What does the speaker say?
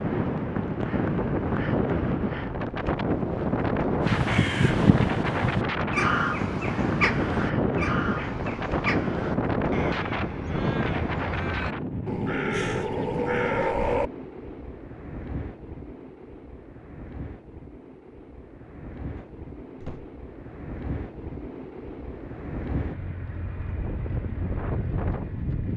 (no speech)